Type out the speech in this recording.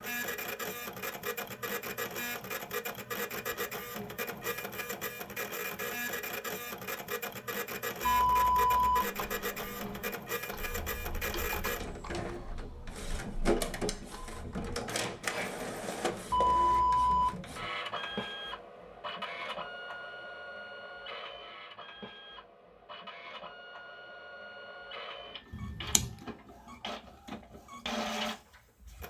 (no speech)